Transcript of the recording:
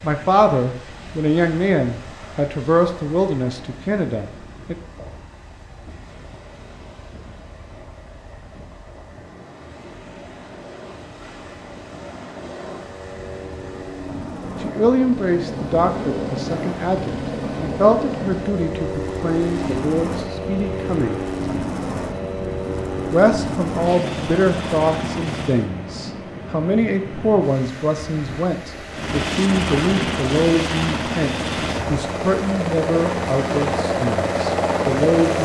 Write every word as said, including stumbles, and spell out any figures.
My father, when a young man, had traversed the wilderness to Canada. It she early embraced the doctrine of the second advent and felt it her duty to proclaim the Lord's speedy coming, rest from all bitter thoughts and stings. How many a poor one's blessings went, received beneath the rosy tent, whose curtain never outward swings. The